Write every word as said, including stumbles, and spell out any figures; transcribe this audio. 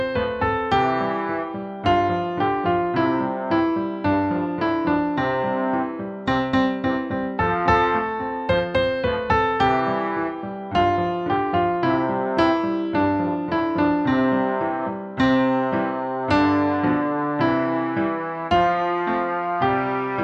(no speech)